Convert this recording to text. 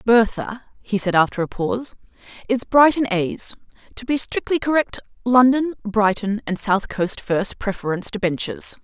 "Bertha," he said after a pause, "it's Brighton A's. To be strictly correct, London, Brighton and South Coast first preference debentures."